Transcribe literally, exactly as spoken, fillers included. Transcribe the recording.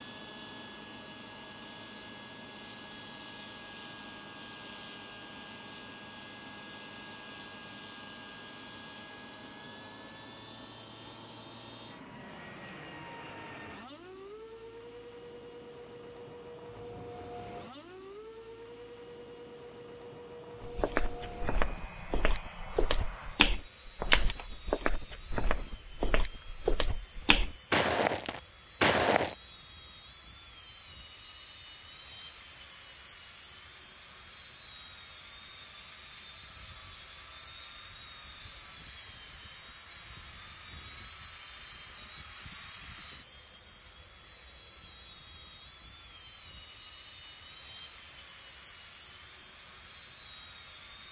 (no speech)